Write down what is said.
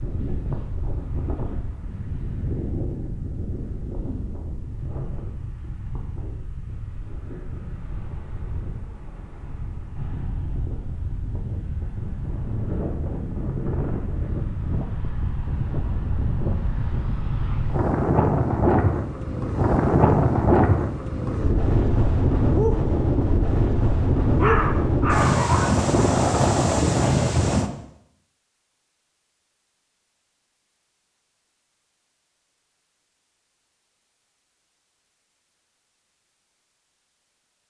(no speech)